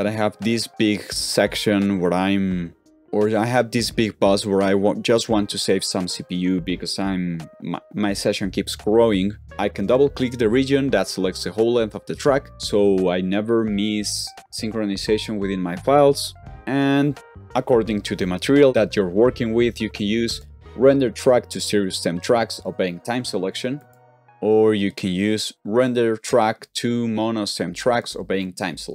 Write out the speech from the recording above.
But I have this big section where I have this big bus where I just want to save some CPU because my session keeps growing. I can double click the region that selects the whole length of the track, so I never miss synchronization within my files. And according to the material that you're working with, you can use render track to stereo stem tracks obeying time selection, or you can use render track to mono stem tracks obeying time selection.